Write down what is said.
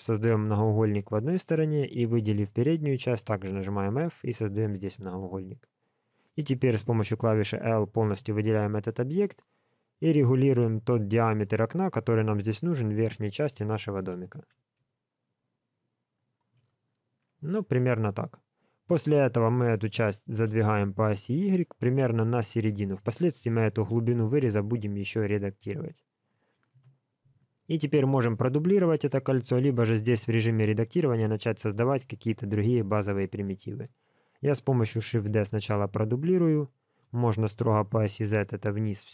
Создаем многоугольник в одной стороне и, выделив переднюю часть, также нажимаем F и создаем здесь многоугольник. И теперь с помощью клавиши L полностью выделяем этот объект и регулируем тот диаметр окна, который нам здесь нужен в верхней части нашего домика. Ну, примерно так. После этого мы эту часть задвигаем по оси Y примерно на середину. Впоследствии мы эту глубину выреза будем еще редактировать. И теперь можем продублировать это кольцо, либо же здесь в режиме редактирования начать создавать какие-то другие базовые примитивы. Я с помощью Shift-D сначала продублирую. Можно строго по оси Z это вниз